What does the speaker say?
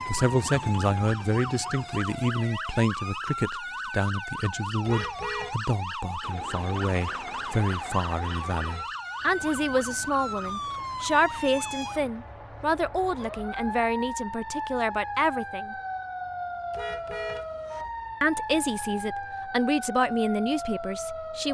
For several seconds I heard very distinctly the evening plaint of a cricket down at the edge of the wood, a dog barking far away, very far in the valley. Aunt Izzy was a small woman, sharp-faced and thin, rather old-looking and very neat and particular about everything. Aunt Izzy sees it and reads about me in the newspapers. She